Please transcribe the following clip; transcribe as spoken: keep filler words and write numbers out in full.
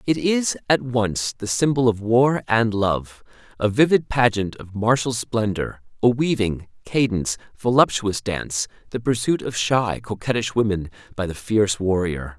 It is, at once, the symbol of war and love, a vivid pageant of martial splendor, a weaving, cadence, voluptuous dance, the pursuit of shy, coquettish women by the fierce warrior.